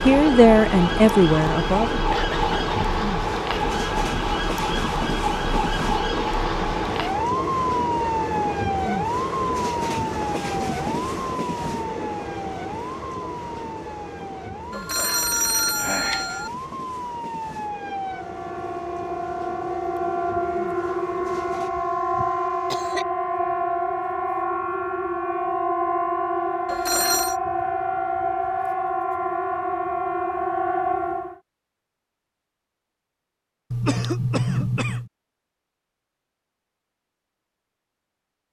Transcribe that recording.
Here, there, and everywhere above.